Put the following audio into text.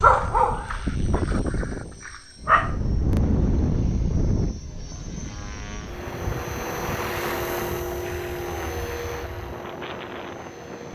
(no speech)